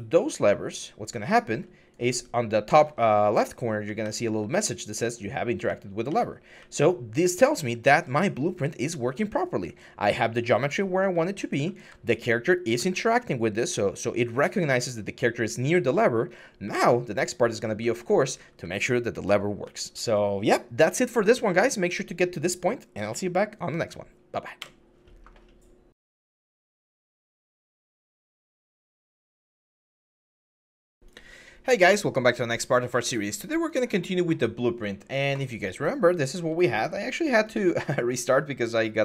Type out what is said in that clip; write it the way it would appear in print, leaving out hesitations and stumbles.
those levers, what's going to happen is on the top left corner, you're going to see a little message that says you have interacted with the lever. So this tells me that my blueprint is working properly. I have the geometry where I want it to be. The character is interacting with this, so it recognizes that the character is near the lever. Now, the next part is going to be, of course, to make sure that the lever works. So, yeah, that's it for this one, guys. Make sure to get to this point, and I'll see you back on the next one. Bye-bye. Hey guys, welcome back to the next part of our series. Today we're going to continue with the blueprint, and if you guys remember, this is what we had. I actually had to restart because I got